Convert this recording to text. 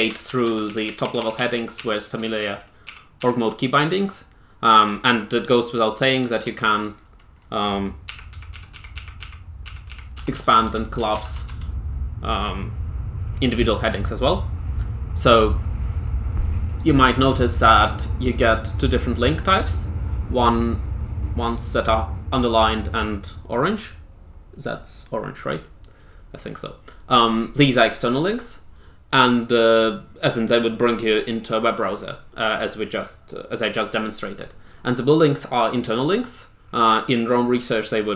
through the top-level headings with familiar org mode key bindings. And it goes without saying that you can expand and collapse individual headings as well. So you might notice that you get two different link types. Ones that are underlined and orange. That's orange, right? I think so. These are external links, and as in they would bring you into a web browser, as I just demonstrated. And the build links are internal links. In Roam Research, they would